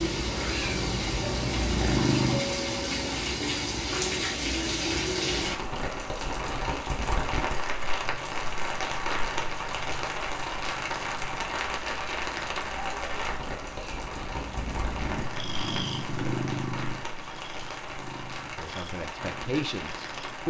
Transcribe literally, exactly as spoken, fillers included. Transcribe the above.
There's also expectations.